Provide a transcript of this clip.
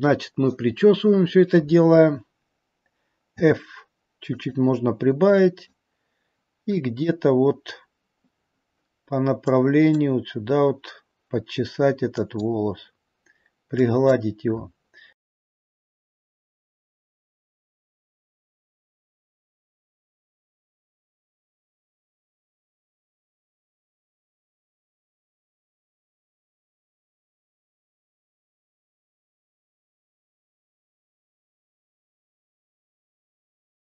Значит, мы причесываем все это дело. F чуть-чуть можно прибавить. И где-то вот по направлению вот сюда вот подчесать этот волос. Пригладить его.